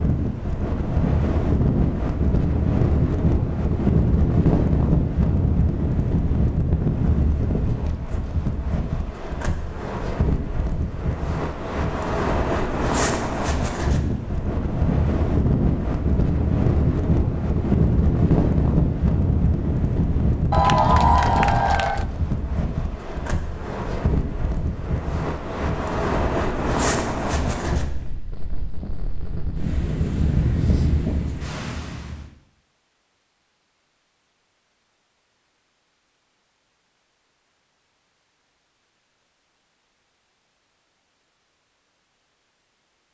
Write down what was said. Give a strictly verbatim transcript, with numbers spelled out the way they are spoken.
(no speech)